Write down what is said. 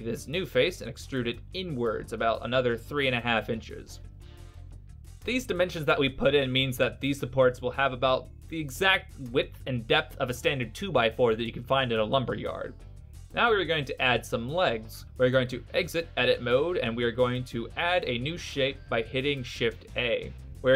this new face and extrude it inwards about another 3.5 inches. These dimensions that we put in means that these supports will have about the exact width and depth of a standard 2x4 that you can find in a lumber yard. Now we're going to add some legs. We're going to exit edit mode and we are going to add a new shape by hitting Shift A.